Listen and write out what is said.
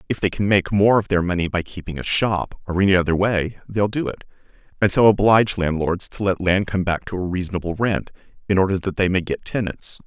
If they can make more of their money by keeping a shop or any other way, they'll do it, and so oblige landlords to let land come back to a reasonable rent in order that they may get tenants.